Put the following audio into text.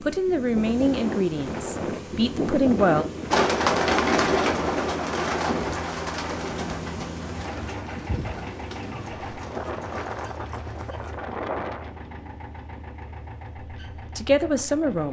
Put in the remaining ingredients. Beat the pudding well. Together with some aroma.